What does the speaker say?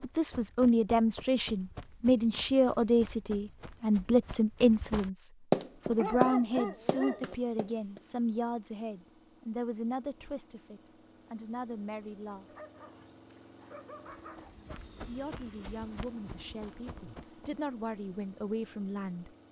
But this was only a demonstration made in sheer audacity and blitzen insolence, for the brown head soon appeared again some yards ahead, and there was another twist of it, and another merry laugh. The elderly young woman of the Shell people did not worry when away from land,